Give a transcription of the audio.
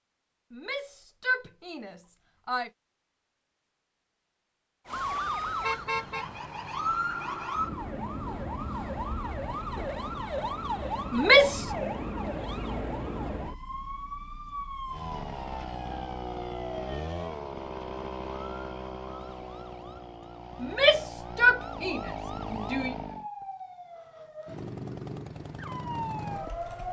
Mr. Penis, I... Mr. Penis, do you...